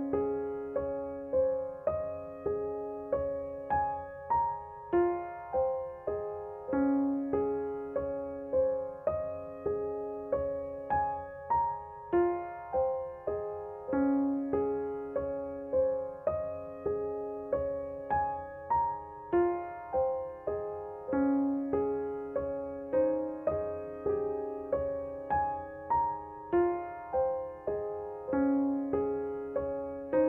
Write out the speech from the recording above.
(no speech)